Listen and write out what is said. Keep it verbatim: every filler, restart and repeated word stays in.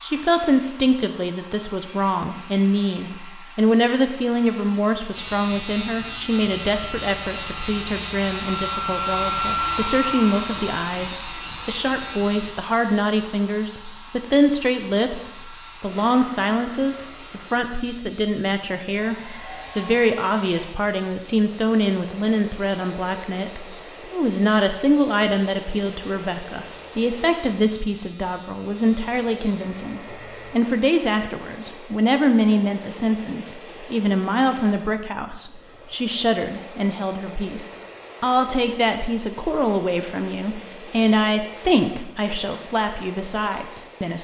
She felt instinctively that this was wrong and mean, and whenever the feeling of remorse was strong within her, she made a desperate effort to please her grim and difficult relative. The searching look of the eyes, the sharp voice, the hard knotty fingers, the thin straight lips, the long silences, the front piece that didn't match her hair, the very obvious parting that seemed sewn in with linen thread on black net, there was not a single item that appealed to Rebecca. The effect of this piece of doggerel was entirely convincing, and for days afterwards, whenever Minnie met the Simpsons, even a mile from the brick house, she shuddered and held her peace. "I'll take that piece of coral away from you, and I think I shall slap you besides, Minnesota."